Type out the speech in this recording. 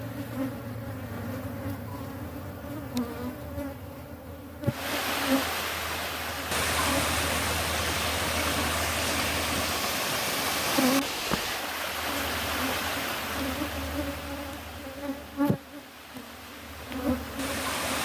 (no speech)